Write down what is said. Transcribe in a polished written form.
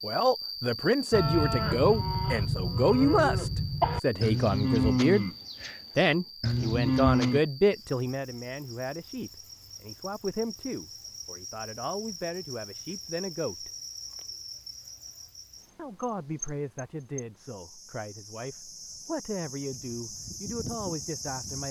Well, the prince said you were to go, and so go you must, said Hacon Grizzlebeard. Then he went on a good bit till he met a man who had a sheep, and he swapped with him too, for he thought it always better to have a sheep than a goat. "Now God be praised that you did so," cried his wife. "Whatever you do it always just after my